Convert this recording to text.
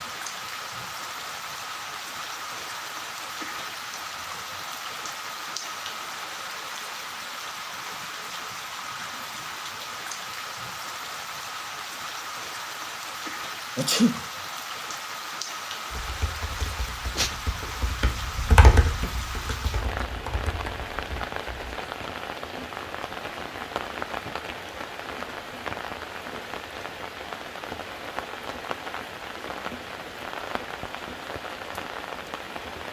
(no speech)